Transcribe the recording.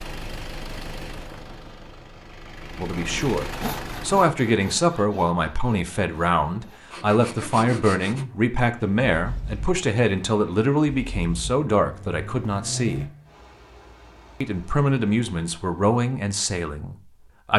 Well, to be sure. So after getting supper while my pony fed round, I left the fire burning, repacked the mare, and pushed ahead until it literally became so dark that I could not see. And permanent amusements were rowing and sailing.